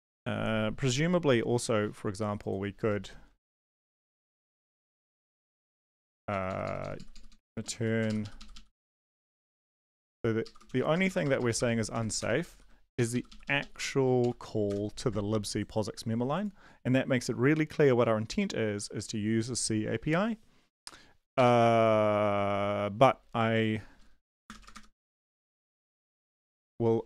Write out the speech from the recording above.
Presumably also, for example, we could return. So the only thing that we're saying is unsafe is the actual call to the libc POSIX member line, and that makes it really clear what our intent is to use a C API. But I will